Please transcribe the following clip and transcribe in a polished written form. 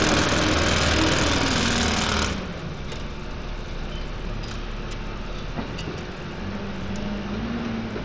(no speech)